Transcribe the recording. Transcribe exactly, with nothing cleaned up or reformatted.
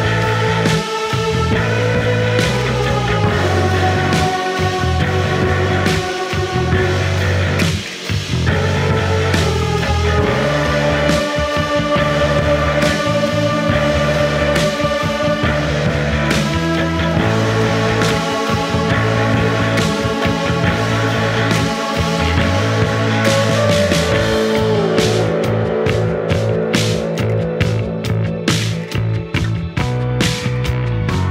(no speech)